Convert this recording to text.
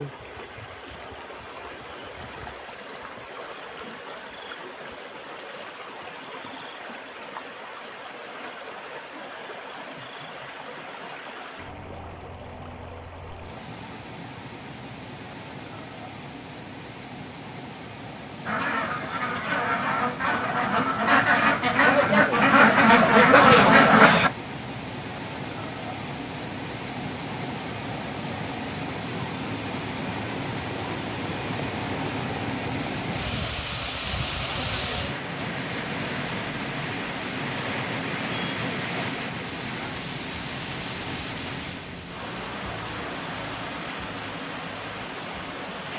(no speech)